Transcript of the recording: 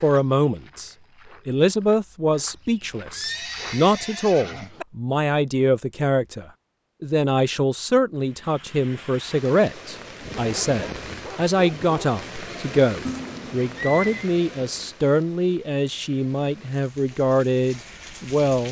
for a moment. Elizabeth was speechless. Not at all my idea of the character. Then I shall certainly touch him for a cigarette, I said, as I got up to go. Regarded me as sternly as she might have regarded, well,